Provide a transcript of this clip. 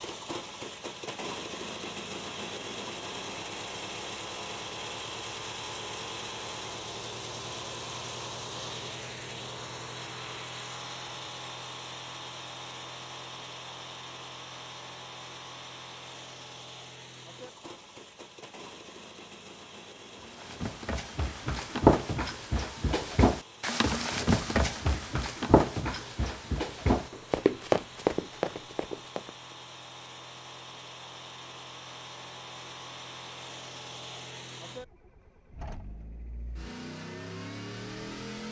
(no speech)